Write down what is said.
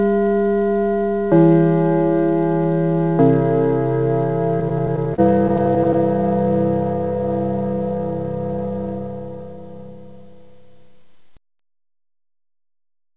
(no speech)